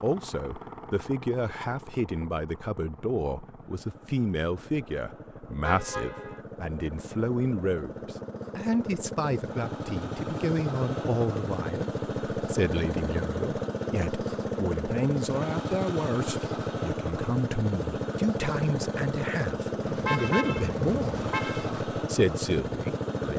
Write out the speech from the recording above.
Also, the figure half hidden by the cupboard door was a female figure, massive and in flowing robes. "And it's 5 o'clock tea to be going on all the while," said Lady Muriel. "Yet, when things are at their worst, you can come to me 2 times and a half, and a little bit more," said Sylvie.